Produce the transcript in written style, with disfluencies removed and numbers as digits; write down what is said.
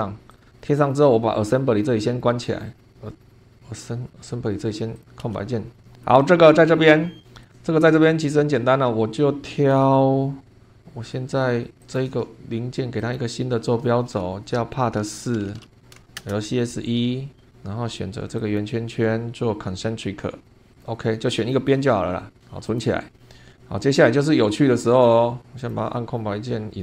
贴上之后，我把 Assembly 这里先关起来。Assembly 这里先空白键。好，这个在这边，这个在这边其实很简单了，我就挑，我现在这一个零件给它一个新的坐标轴，叫 Part 4 LCS 1，然后选择这个圆圈圈做 Concentric。OK， 就选一个边就好了啦。好，存起来。好，接下来就是有趣的时候哦，我先把它按空白键。